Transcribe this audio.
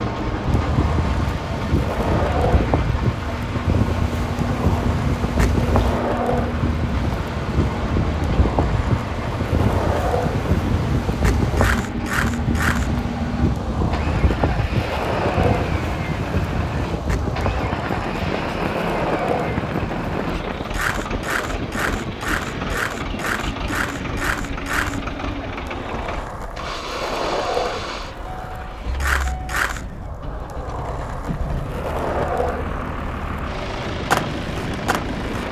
(no speech)